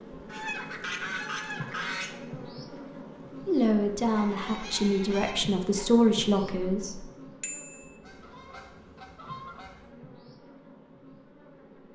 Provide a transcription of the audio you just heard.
Lower down the hatch in the direction of the storage lockers.